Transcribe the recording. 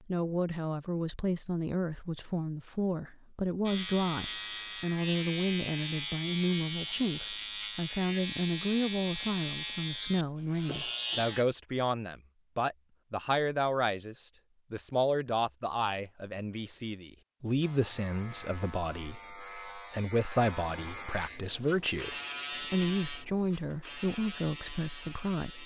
No wood, however, was placed on the earth which formed the floor, but it was dry, and although the wind entered it by innumerable chinks, I found it an agreeable asylum from the snow and rain. Thou goest beyond them, but, the higher thou risest, the smaller doth the eye of envy see thee. Leave the sins of the body, and with thy body practice virtue. And the youth joined her, who also expressed surprise.